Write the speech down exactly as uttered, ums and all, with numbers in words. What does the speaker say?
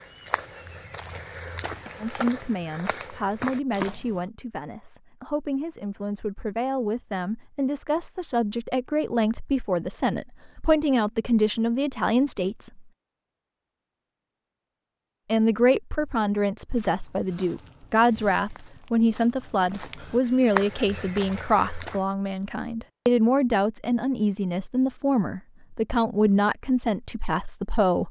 From the command, Cosimo de' Medici went to Venice, hoping his influence would prevail with them, and discussed the subject at great length before the Senate, pointing out the condition of the Italian states and the great preponderance possessed by the Duke. God's wrath, when he sent the flood, was merely a case of being cross along mankind. It created more doubts and uneasiness than the former. The Count would not consent to pass the Po,